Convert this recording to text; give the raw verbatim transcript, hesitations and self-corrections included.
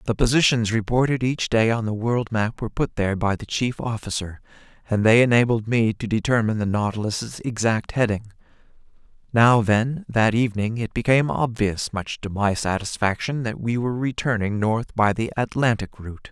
The positions reported each day on the world map were put there by the chief officer, and they enabled me to determine the Nautilus's exact heading. Now then, that evening, it became obvious, much to my satisfaction, that we were returning north by the Atlantic route.